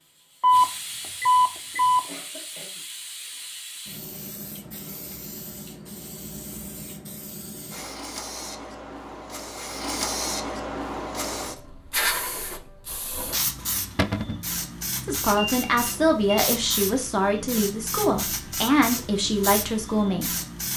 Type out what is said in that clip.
Carlton asked Sylvia if she was sorry to leave the school, and if she liked her schoolmates.